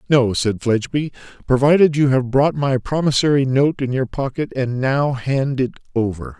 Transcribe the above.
"No," said Fledgeby, "provided you have brought my promissory note in your pocket, and now hand it over."